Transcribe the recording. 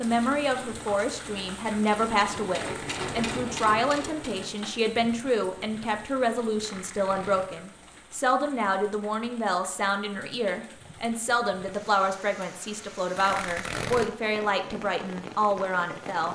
The memory of her forest dream had never passed away, and through trial and temptation she had been true and kept her resolution still unbroken. Seldom now did the warning bells sound in her ear, and seldom did the flower's fragrance cease to float about her, or the fairy light to brighten all whereon it fell.